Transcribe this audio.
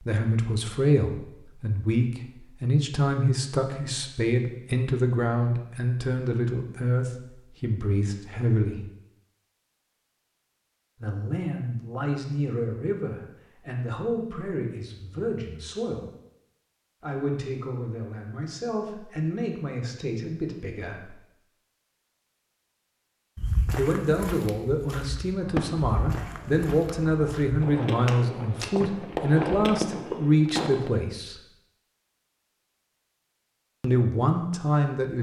The hermit was frail and weak, and each time he stuck his spade into the ground and turned a little earth, he breathed heavily. The land lies near a river, and the whole prairie is virgin soil. I would take over the land myself and make my estate a bit bigger. He went down the Volga on a steamer to Samara, then walked another 300 miles on foot, and at last reached the place. Only one time that